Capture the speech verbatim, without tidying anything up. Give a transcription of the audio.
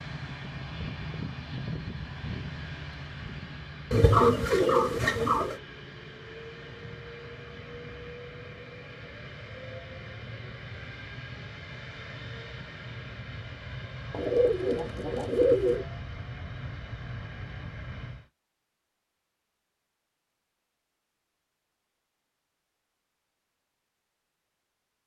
(no speech)